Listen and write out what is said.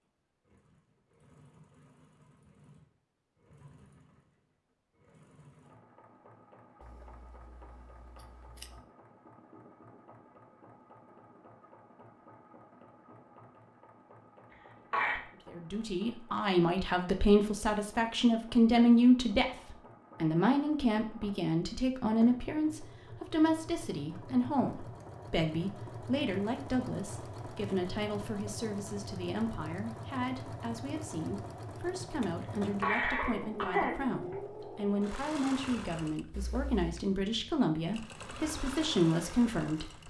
Duty, I might have the painful satisfaction of condemning you to death. And the mining camp began to take on an appearance of domesticity and home. Begbie, later, like Douglas, given a title for his services to the Empire, had, as we have seen, first come out under direct appointment by the Crown, and when parliamentary government was organized in British Columbia, his position was confirmed